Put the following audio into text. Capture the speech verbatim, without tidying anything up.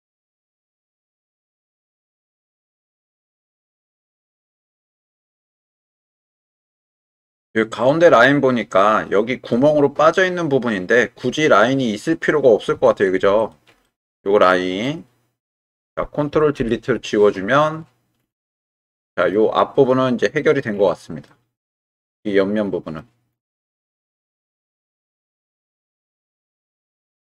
이 가운데 라인 보니까 여기 구멍으로 빠져 있는 부분인데 굳이 라인이 있을 필요가 없을 것 같아요. 그죠? 요 라인. 자, 컨트롤 딜리트를 지워주면 자, 요 앞부분은 이제 해결이 된 것 같습니다. 이 옆면 부분은.